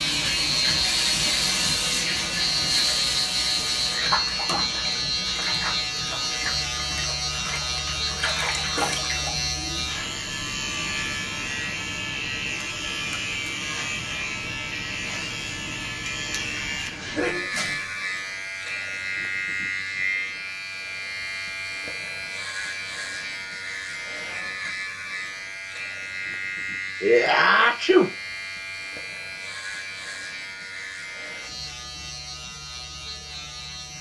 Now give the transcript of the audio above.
Yeah, achoo!